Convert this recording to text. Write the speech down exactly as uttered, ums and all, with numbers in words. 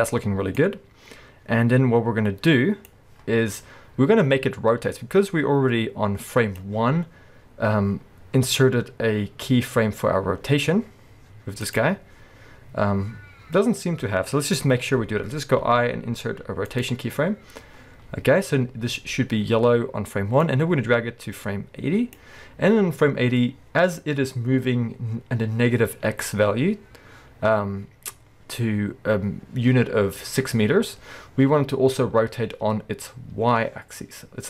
That's looking really good. And then what we're going to do is we're going to make it rotate. Because we already on frame one um, inserted a keyframe for our rotation with this guy. Um, doesn't seem to have, so let's just make sure we do it. Let's just go I and insert a rotation keyframe. Okay, so this should be yellow on frame one, and then we're going to drag it to frame eighty. And then frame eighty, as it is moving at a negative X value, um, to a um, unit of six meters, we want it to also rotate on its Y axis. It's